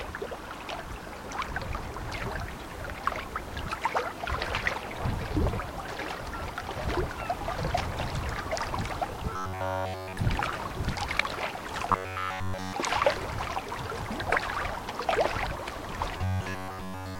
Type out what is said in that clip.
(no speech)